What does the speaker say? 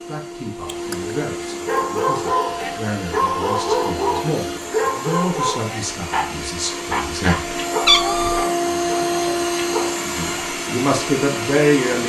that keep up in the various because where the lowest speed is more, the motor slightly standard uses springs now. You must get up very early